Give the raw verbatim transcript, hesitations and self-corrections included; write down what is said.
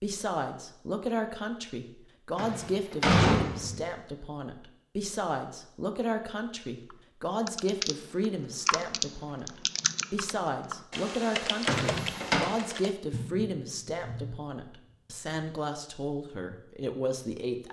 Besides, look at our country. God's gift of freedom stamped upon it. Besides, look at our country. God's gift of freedom stamped upon it. Besides, look at our country. God's gift of freedom stamped upon it. Sandglass told her it was the eighth